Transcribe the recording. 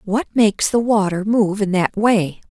What makes the water move in that way?